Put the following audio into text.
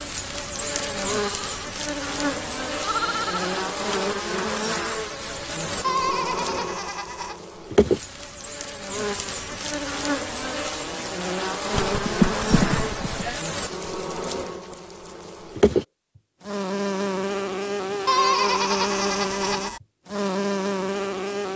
(no speech)